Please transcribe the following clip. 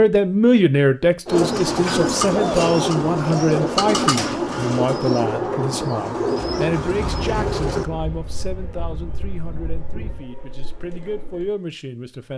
that millionaire Dexter's distance of 7,105 feet will mark the land with a smile. And it breaks Jackson's climb of 7,303 feet, which is pretty good for your machine, Mr. Fenn.